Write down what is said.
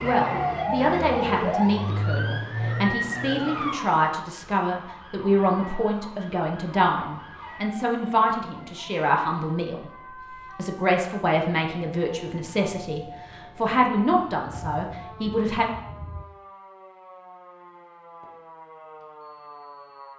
Well, the other day we happened to meet the Colonel, and he speedily contrived to discover that we were on the point of going to dine, and so invited him to share our humble meal, as a graceful way of making a virtue of necessity, for had we not done so, he would have had